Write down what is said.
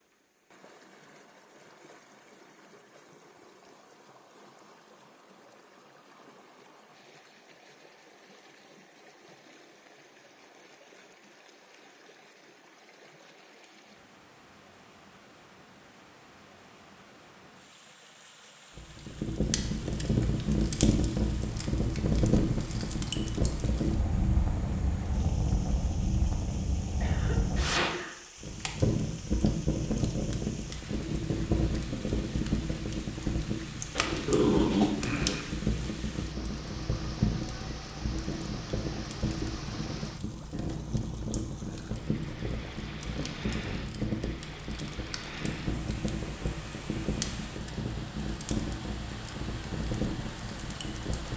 (no speech)